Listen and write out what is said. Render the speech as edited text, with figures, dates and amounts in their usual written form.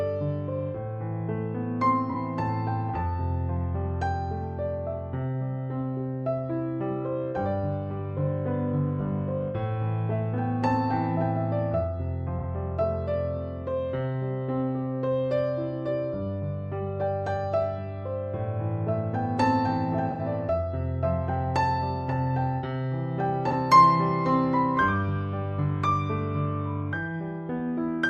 (no speech)